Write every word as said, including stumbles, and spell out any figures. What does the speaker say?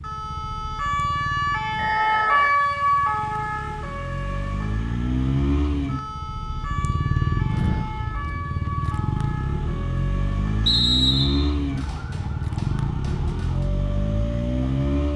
(no speech)